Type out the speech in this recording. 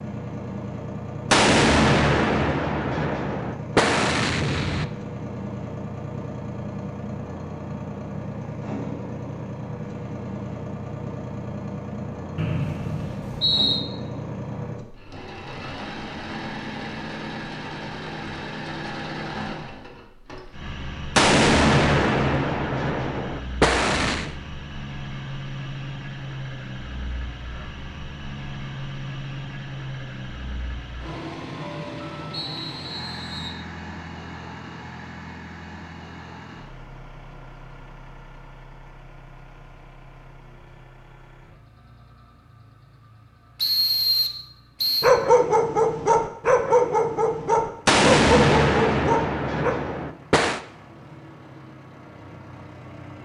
(no speech)